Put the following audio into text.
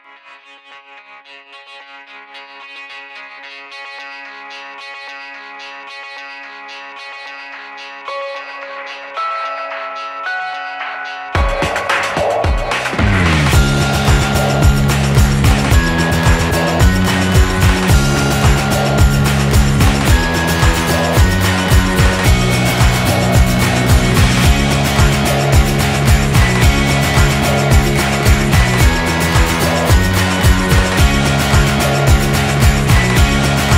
(no speech)